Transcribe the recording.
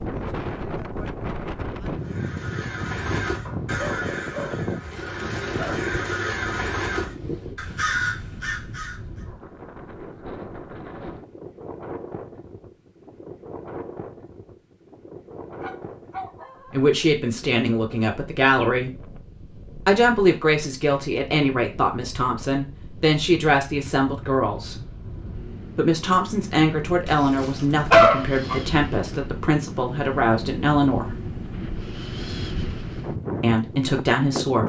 in which she had been standing looking up at the gallery. "I don't believe Grace is guilty, at any rate," thought Miss Thompson. Then she addressed the assembled girls. But Miss Thompson's anger toward Eleanor was nothing compared with the tempest that the principal had aroused in Eleanor. And took down his sword